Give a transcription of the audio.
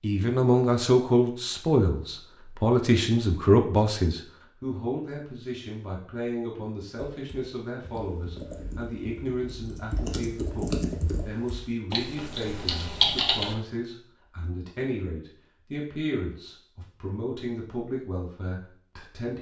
even among our so-called spoils, politicians and corrupt bosses, who hold their position by playing upon the selfishness of their followers and the ignorance and apathy of the public, there must be rigid faithfulness to the promises and, at any rate, the appearance of promoting the public welfare to tend